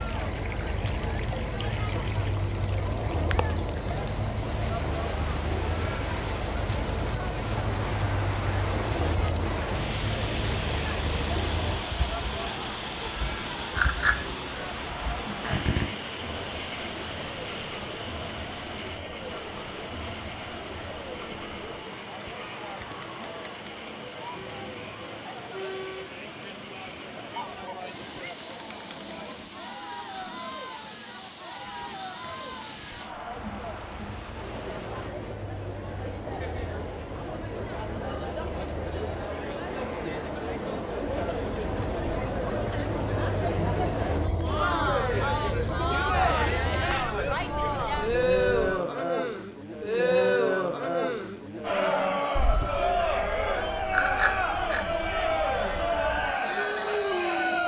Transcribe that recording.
(no speech)